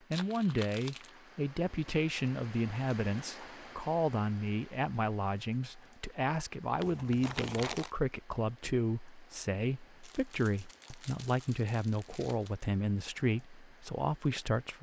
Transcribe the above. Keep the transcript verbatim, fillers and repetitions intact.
and one day a deputation of the inhabitants called on me at my lodgings to ask if I would lead the local cricket club to, say, victory. Not liking to have no quarrel with him in the street, so off we starts for